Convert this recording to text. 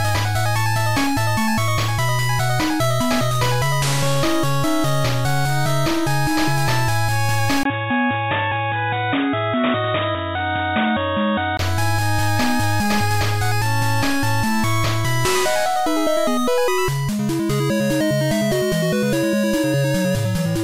(no speech)